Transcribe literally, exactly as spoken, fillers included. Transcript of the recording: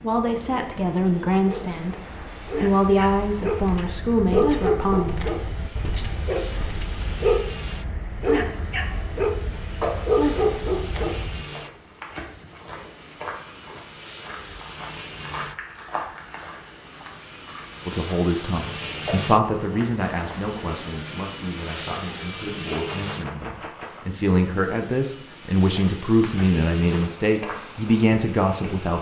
While they sat together in the grandstand, and while the eyes of former schoolmates were upon them, to hold his tongue, and thought that the reason I asked no questions must be that I thought him incapable of answering them. And feeling hurt at this, and wishing to prove to me that I made a mistake, he began to gossip without